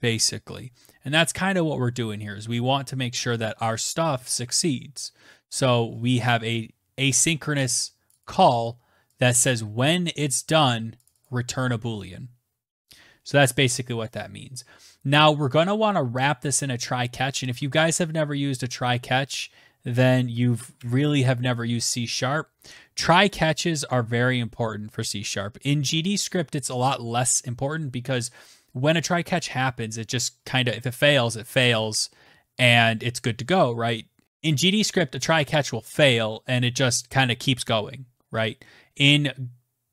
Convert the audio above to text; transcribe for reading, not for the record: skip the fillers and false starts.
basically. And that's kind of what we're doing here, is we want to make sure that our stuff succeeds. So we have a asynchronous call that says when it's done, return a Boolean. So that's basically what that means. Now we're going to want to wrap this in a try catch. And if you guys have never used a try catch, then you really have never used C#. Try catches are very important for C#. In GDScript, it's a lot less important because when a try catch happens, it just kind of, if it fails, it fails and it's good to go, right? In GDScript, a try catch will fail and it just kind of keeps going, right? In